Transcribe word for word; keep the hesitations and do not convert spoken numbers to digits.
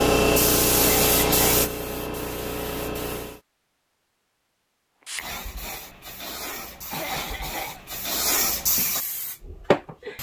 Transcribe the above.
(no speech)